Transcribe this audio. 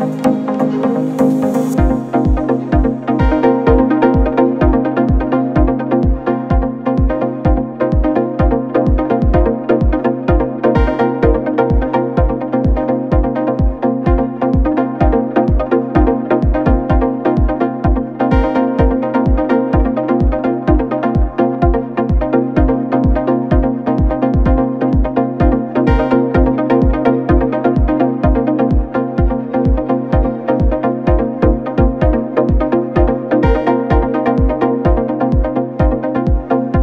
(no speech)